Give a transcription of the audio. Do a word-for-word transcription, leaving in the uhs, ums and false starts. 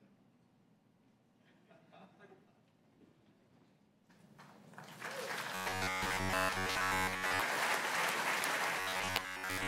(no speech)